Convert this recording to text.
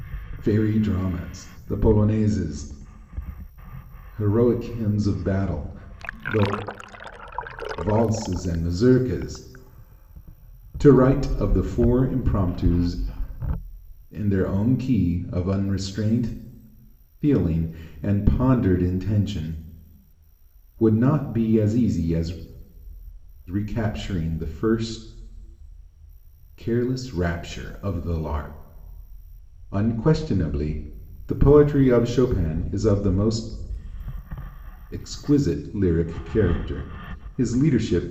fairy dramas, the polonaises, heroic hymns of battle, the valses and mazurkas, to write of the 4 impromptus in their own key of unrestrained feeling and pondered intention, would not be as easy as recapturing the first careless rapture of the lark. Unquestionably, the poetry of Chopin is of the most exquisite lyric character. His leadership